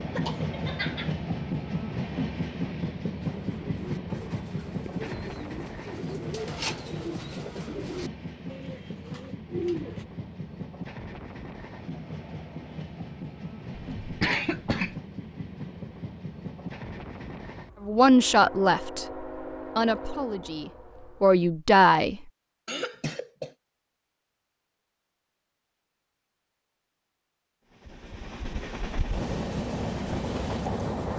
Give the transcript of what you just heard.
One shot left. An apology, or you die.